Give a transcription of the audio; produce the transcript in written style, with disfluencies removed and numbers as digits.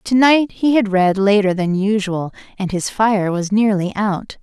Tonight he had read later than usual, and his fire was nearly out.